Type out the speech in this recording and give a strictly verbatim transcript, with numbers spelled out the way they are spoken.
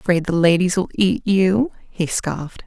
"Afraid the ladies will eat you?" he scoffed.